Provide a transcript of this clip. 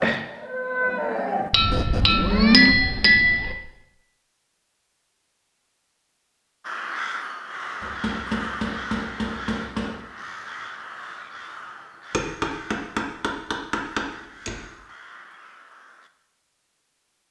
(no speech)